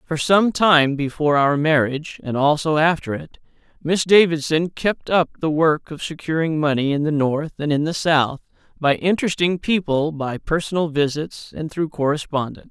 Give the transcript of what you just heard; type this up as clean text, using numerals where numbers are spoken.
For some time before our marriage, and also after it, Miss Davidson kept up the work of securing money in the North and in the South by interesting people by personal visits and through correspondence.